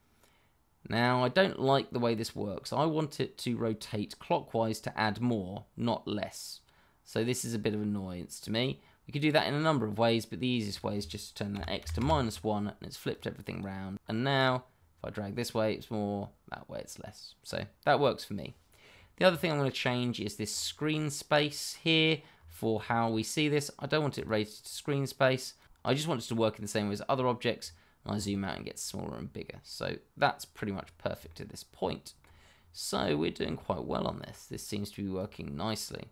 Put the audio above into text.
Now, I don't like the way this works. I want it to rotate clockwise to add more, not less. So this is a bit of annoyance to me. We could do that in a number of ways, but the easiest way is just to turn that X to -1, and it's flipped everything round. And now, if I drag this way, it's more, that way it's less. So that works for me. The other thing I'm going to change is this screen space here for how we see this. I don't want it rated to screen space. I just want it to work in the same way as other objects. And I zoom out and get smaller and bigger. So that's pretty much perfect at this point. So we're doing quite well on this. This seems to be working nicely.